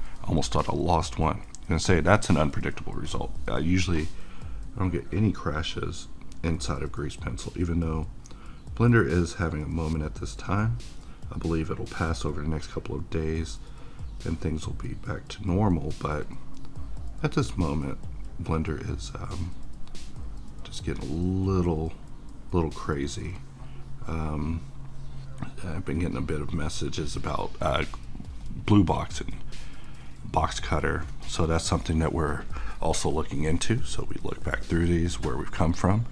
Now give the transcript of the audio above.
Almost thought I lost one. And say that's an unpredictable result. Usually I don't get any crashes inside of Grease Pencil, even though Blender is having a moment at this time. I believe it'll pass over the next couple of days and things will be back to normal, but at this moment Blender is just getting a little crazy. I've been getting a bit of messages about blue box and box cutter, so that's something that we're also looking into. So we look back through these, where we've come from,